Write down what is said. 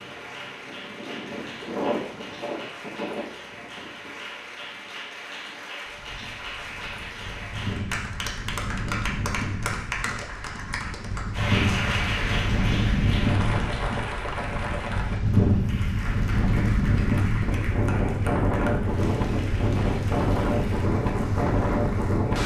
(no speech)